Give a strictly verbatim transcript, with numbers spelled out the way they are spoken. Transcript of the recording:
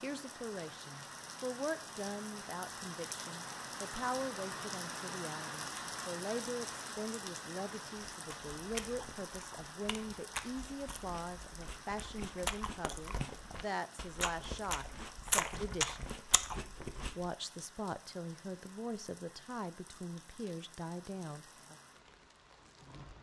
Here's a floration. For work done without conviction, for power wasted on triviality, for labor expended with levity for the deliberate purpose of winning the easy applause of a fashion-driven public. That's his last shot, second edition. Watched the spot till he heard the voice of the tide between the piers die down.